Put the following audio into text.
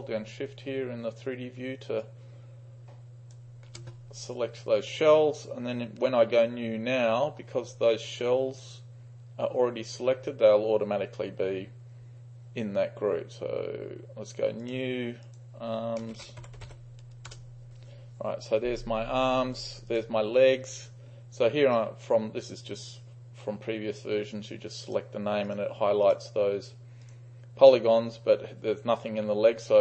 down shift here in the 3D view to select those shells, and then when I go new now, because those shells are already selected, they'll automatically be in that group. So let's go new arms. Right, so there's my arms, there's my legs. So here this is just from previous versions, you just select the name and it highlights those polygons, but there's nothing in the legs. So